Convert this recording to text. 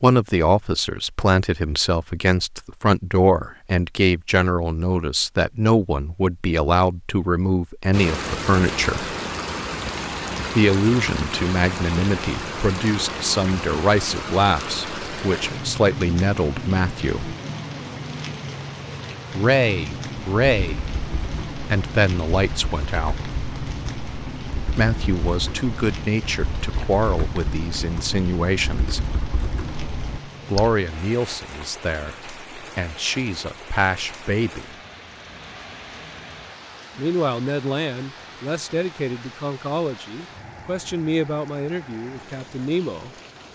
One of the officers planted himself against the front door and gave general notice that no one would be allowed to remove any of the furniture. The allusion to magnanimity produced some derisive laughs, which slightly nettled Matthew. "Ray! Ray!" And then the lights went out. Matthew was too good-natured to quarrel with these insinuations. Gloria Nielsen is there, and she's a pash baby. Meanwhile, Ned Land, less dedicated to conchology, questioned me about my interview with Captain Nemo.